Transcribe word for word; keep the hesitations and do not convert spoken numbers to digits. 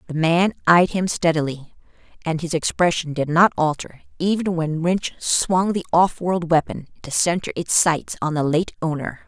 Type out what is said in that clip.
The man eyed him steadily, and his expression did not alter, even when Wrench swung the off-world weapon to center its sights on the late owner.